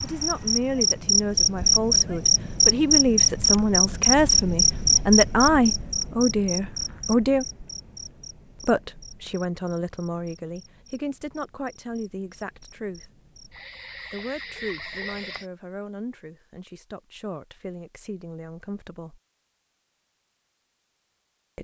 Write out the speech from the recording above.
It is not merely that he knows of my falsehood, but he believes that someone else cares for me, and that I... Oh dear. But, she went on a little more eagerly, Higgins did not quite tell you the exact truth. The word truth reminded her of her own untruth, and she stopped short, feeling exceedingly uncomfortable.